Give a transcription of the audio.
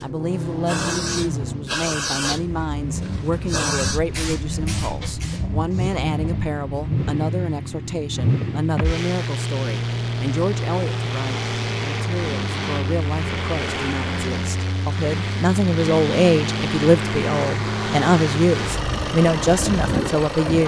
I believe the legend of Jesus was made by many minds working under a great religious impulse. One man adding a parable, another an exhortation, another a miracle story, and George Eliot to write materials for a real life of Christ do not exist. Nothing of his old age if he lived to be old, and of his youth we know just enough to fill up a year.